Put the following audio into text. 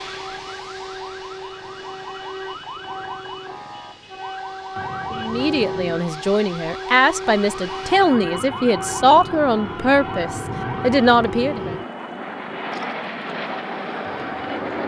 Immediately on his joining her, asked by Mr. Tilney as if he had sought her on purpose. It did not appear to him.